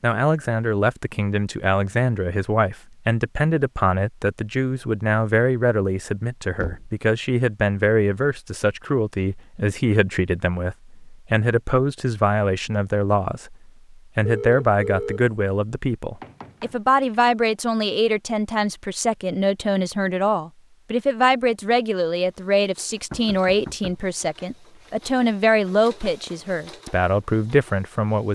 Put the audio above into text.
Now Alexander left the kingdom to Alexandra his wife, and depended upon it that the Jews would now very readily submit to her, because she had been very averse to such cruelty as he had treated them with, and had opposed his violation of their laws, and had thereby got the goodwill of the people. If a body vibrates only 8 or 10 times per second, no tone is heard at all. But if it vibrates regularly at the rate of 16 or 18 per second, a tone of very low pitch is heard. This battle proved different from what was